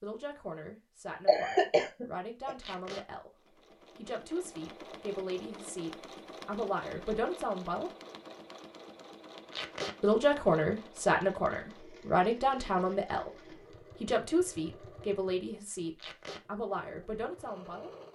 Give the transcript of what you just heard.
Little Jack Horner sat in a car, riding downtown on the L. He jumped to his feet, gave a lady his seat. I'm a liar, but don't it sound well? Little Jack Horner sat in a corner, riding downtown on the L. He jumped to his feet, gave a lady his seat. I'm a liar, but don't it sound well?